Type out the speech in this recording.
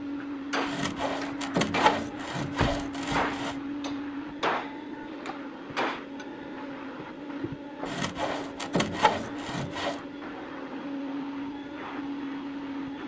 (no speech)